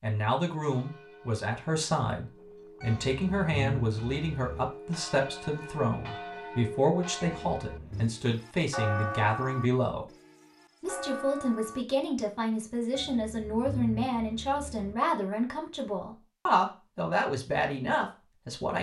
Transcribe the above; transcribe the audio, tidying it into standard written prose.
And now the groom was at her side, and taking her hand was leading her up the steps to the throne, before which they halted and stood facing the gathering below. Mr. Fulton was beginning to find his position as a northern man in Charleston rather uncomfortable. Ah, though that was bad enough. That's what I